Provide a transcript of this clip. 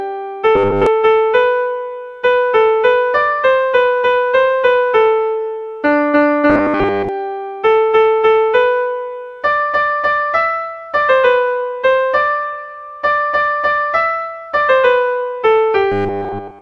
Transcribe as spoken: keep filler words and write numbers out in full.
(no speech)